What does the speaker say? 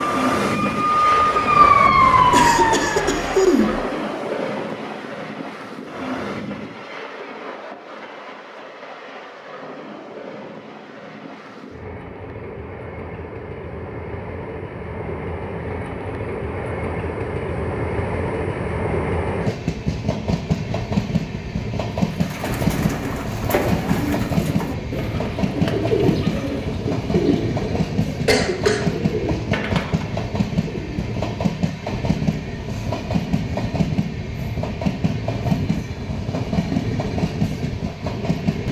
(no speech)